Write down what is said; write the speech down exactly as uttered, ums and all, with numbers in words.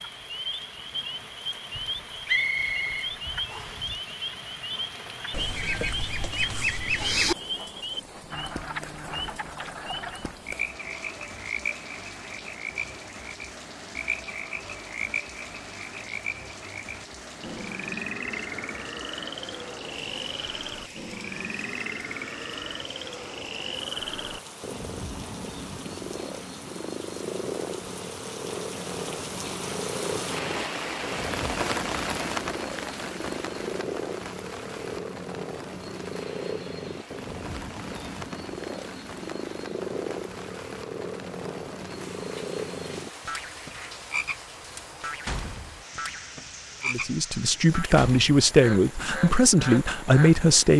To the stupid family she was staying with, and presently I made her stay